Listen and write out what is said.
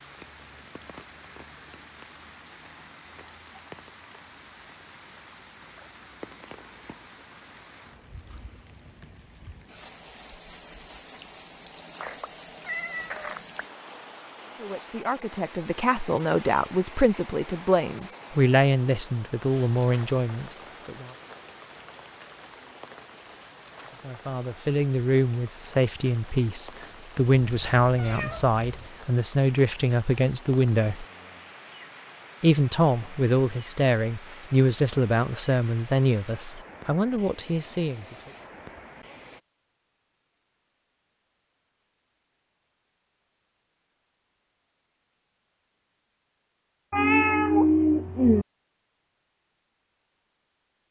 Which the architect of the castle, no doubt, was principally to blame. We lay and listened with all the more enjoyment, but my father filling the room with safety and peace, the wind was howling outside, and the snow drifting up against the window. Even Tom, with all his staring, knew as little about the sermon as any of us. I wonder what he is seeing to talk.